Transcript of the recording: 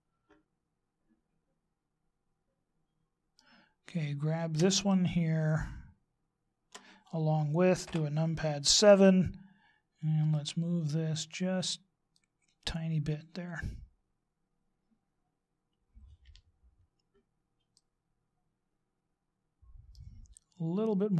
Okay, grab this one here along with, do a numpad 7, and let's move this just a tiny bit there. A little bit more.